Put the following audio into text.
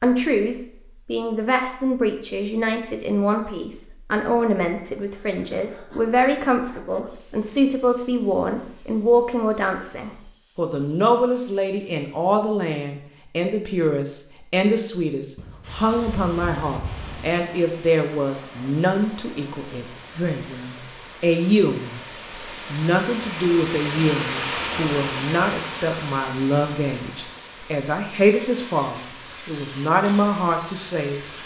and trews, being the vest and breeches united in one piece and ornamented with fringes, were very comfortable and suitable to be worn in walking or dancing. For the noblest lady in all the land, and the purest and the sweetest, hung upon my heart as if there was none to equal it. Very well. A yeoman, nothing to do with a yeoman who will not accept my love gage. As I hated his father, it was not in my heart to say